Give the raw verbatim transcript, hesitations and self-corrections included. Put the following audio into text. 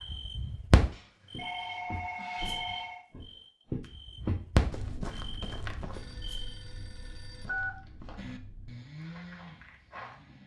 (no speech)